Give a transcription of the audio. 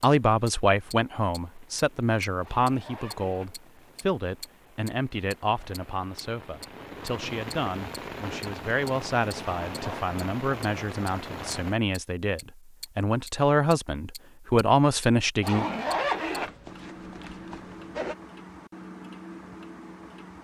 Ali Baba's wife went home, set the measure upon the heap of gold, filled it, and emptied it often upon the sofa, till she had done, when she was very well satisfied to find the number of measures amounted to so many as they did, and went to tell her husband, who had almost finished digging.